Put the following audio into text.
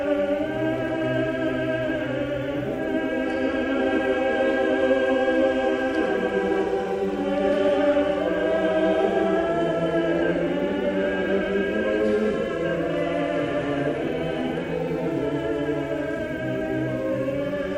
(no speech)